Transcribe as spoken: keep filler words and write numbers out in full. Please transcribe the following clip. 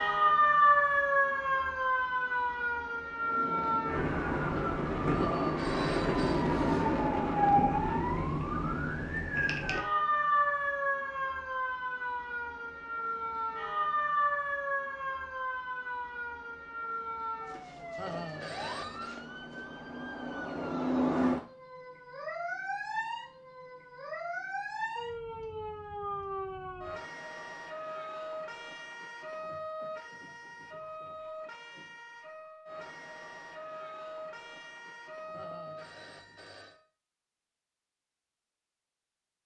(no speech)